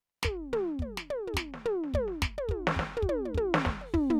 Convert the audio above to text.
(no speech)